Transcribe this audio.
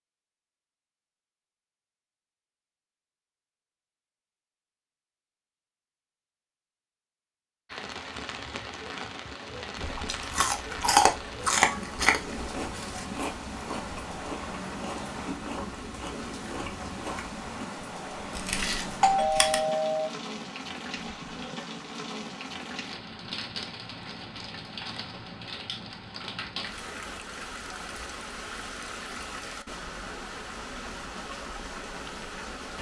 (no speech)